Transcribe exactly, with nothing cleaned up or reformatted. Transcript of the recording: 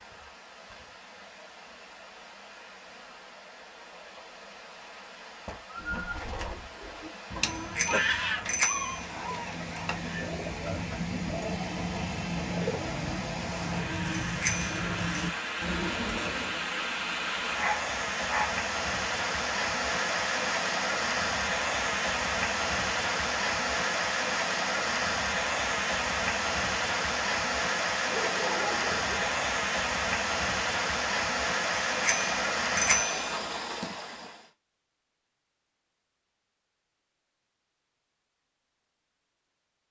(no speech)